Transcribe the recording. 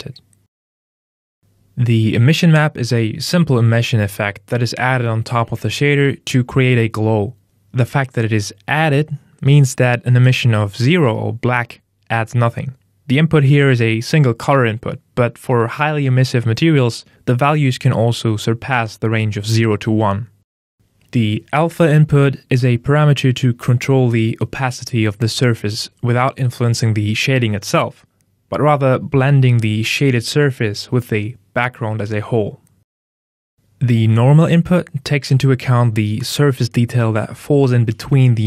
selected. The emission map is a simple emission effect that is added on top of the shader to create a glow. The fact that it is added means that an emission of 0 or black adds nothing. The input here is a single color input, but for highly emissive materials, the values can also surpass the range of 0 to 1. The alpha input is a parameter to control the opacity of the surface without influencing the shading itself, but rather blending the shaded surface with the background as a whole. The normal input takes into account the surface detail that falls in between the